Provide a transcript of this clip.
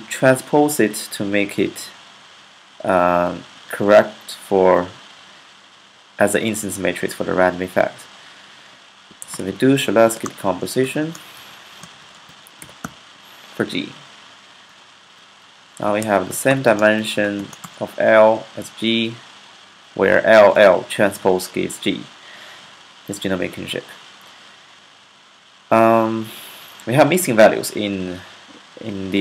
transpose it to make it correct for as an instance matrix for the random effect. So we do Cholesky decomposition for G. Now we have the same dimension of L as G, where L transpose gives G. This genomic kinship. We have missing values in the